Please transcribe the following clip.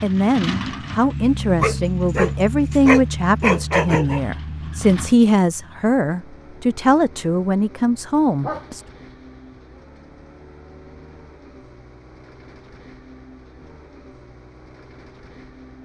And then, how interesting will be everything which happens to him there, since he has her to tell it to when he comes home.